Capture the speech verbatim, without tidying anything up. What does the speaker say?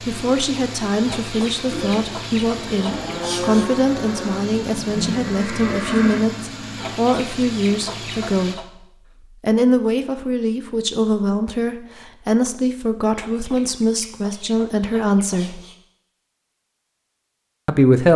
Before she had time to finish the thought, he walked in, confident and smiling as when she had left him a few minutes or a few years ago. And in the wave of relief which overwhelmed her, Annesley forgot Ruthven Smith's question and her answer. Happy with Hell.